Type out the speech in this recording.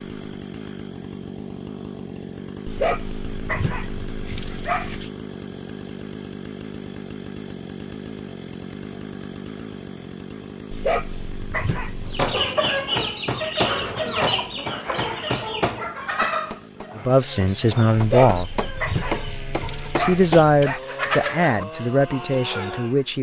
AboveSense is not involved. He desired to add to the reputation to which he